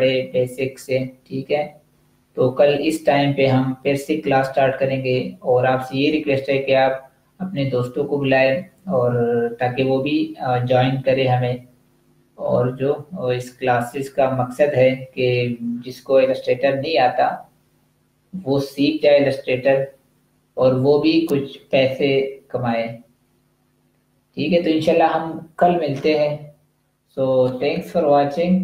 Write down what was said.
Basic से, ठीक है। तो कल इस टाइम पे हम फिर से क्लास स्टार्ट करेंगे और आपसे ये रिक्वेस्ट है कि आप अपने दोस्तों को बुलाएं और ताकि वो भी ज्वाइन करें हमें। और जो इस क्लासेस का मकसद है कि जिसको इलस्ट्रेटर नहीं आता वो सीख जाए इलस्ट्रेटर और वो भी कुछ पैसे कमाए, ठीक है। तो इंशाल्लाह हम कल मिलते हैं। So thanks for watching.